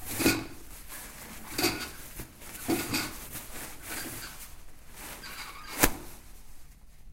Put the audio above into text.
(no speech)